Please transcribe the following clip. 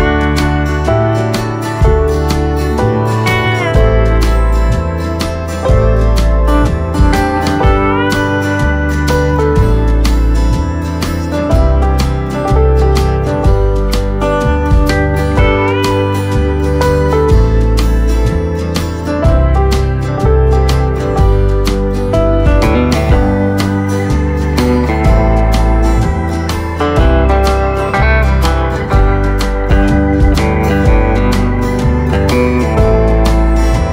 (no speech)